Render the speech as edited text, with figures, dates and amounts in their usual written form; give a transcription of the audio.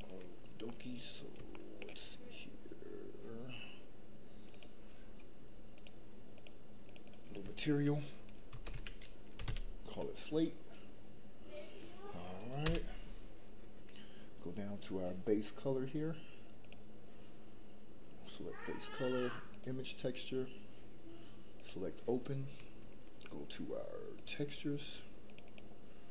Okie dokie, so let's see here. New material. Call it slate. Alright. Go down to our base color here. Select base color, image texture. Select open. Go to our textures.